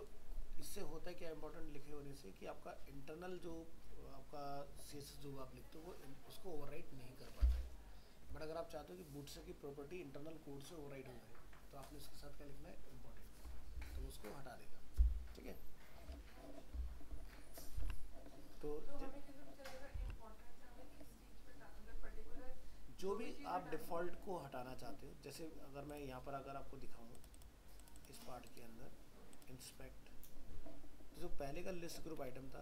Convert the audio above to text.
इससे होता है क्या इंपॉर्टेंट लिखे होने से कि आपका इंटरनल जो आपका CSS जो आप लिखते हो वो उसको ओवरराइट नहीं कर पाता है। बट अगर आप चाहते हो कि बूटस्ट्रैप की प्रॉपर्टी इंटरनल कोड से ओवरराइट हो जाए तो आपने इसके साथ क्या लिखना है इम्पॉर्टेंट, तो उसको हटा देगा। ठीक है, तो जो भी आप डिफ़ॉल्ट को हटाना चाहते हो, जैसे अगर मैं यहाँ पर अगर आपको दिखाऊँ इस पार्ट के अंदर इंस्पेक्ट, तो जो पहले का लिस्ट ग्रुप आइटम था